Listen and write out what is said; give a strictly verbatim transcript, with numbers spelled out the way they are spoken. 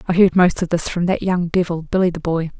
I heard most of this from that young devil, Billy the Boy.